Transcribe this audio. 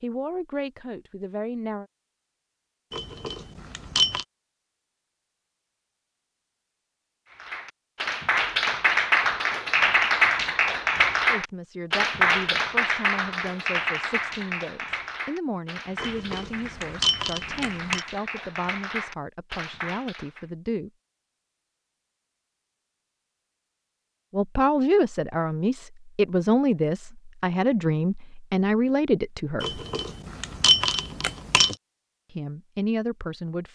He wore a grey coat with a very narrow Monsieur, that will be the first time I have done so for 16 days. In the morning, as he was mounting his horse, D'Artagnan, who felt at the bottom of his heart a partiality for the Duke. "Well, pardieu," said Aramis, "it was only this. I had a dream, and I related it to her." Him, any other person would